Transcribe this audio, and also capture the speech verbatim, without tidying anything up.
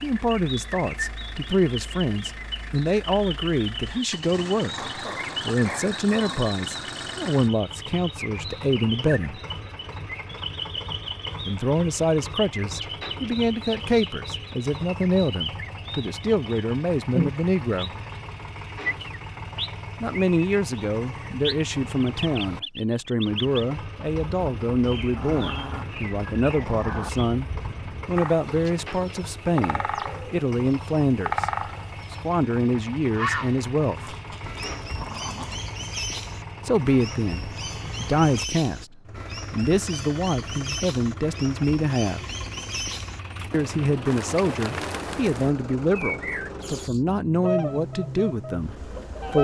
He imparted his thoughts to three of his friends, and they all agreed that he should go to work, for in such an enterprise, no one lacks counselors to aid and abet him. Then throwing aside his crutches, he began to cut capers as if nothing ailed him, to the still greater amazement of the Negro. Not many years ago, there issued from a town in Estremadura a hidalgo nobly born, who, like another prodigal son, went about various parts of Spain, Italy, and Flanders, squandering his years and his wealth. So be it then, the die is cast, and this is the wife whom heaven destines me to have. As he had been a soldier, he had learned to be liberal, but from not knowing what to do with them.